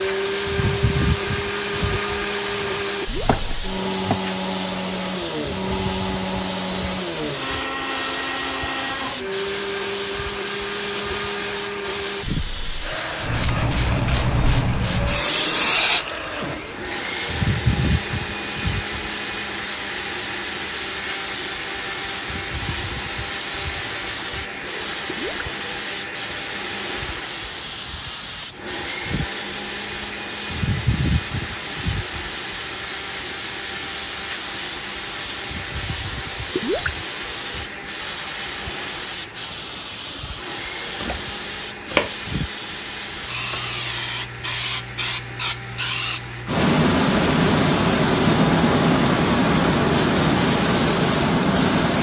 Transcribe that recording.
(no speech)